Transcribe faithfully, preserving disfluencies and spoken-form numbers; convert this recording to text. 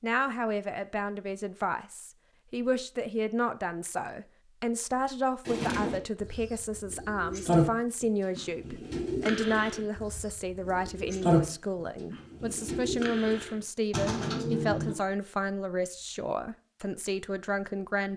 Now, however, at Bounderby's advice, he wished that he had not done so, and started off with the other to the Pegasus's arms to find Senor Jupe, and deny to little Sissy the right of any more schooling. With suspicion removed from Stephen, he felt his own final arrest sure. Fancy to a drunken grandpa.